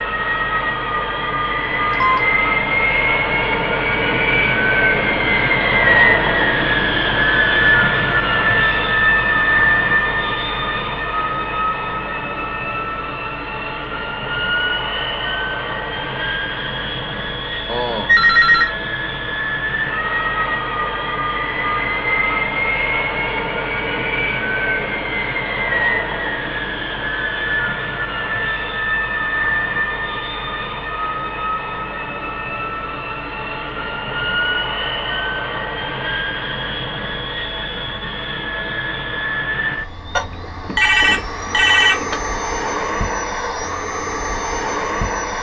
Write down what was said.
(no speech)